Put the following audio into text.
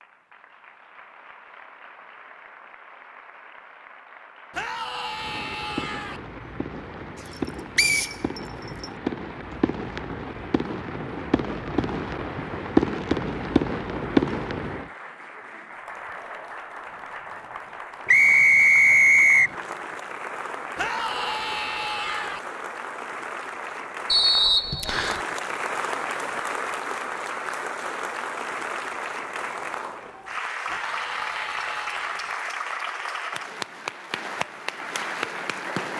(no speech)